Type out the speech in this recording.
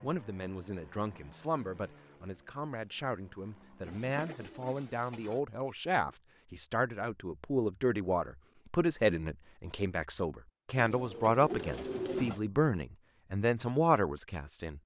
One of the men was in a drunken slumber, but on his comrade shouting to him that a man had fallen down the old hell shaft, he started out to a pool of dirty water, put his head in it, and came back sober. Candle was brought up again, feebly burning, and then some water was cast in.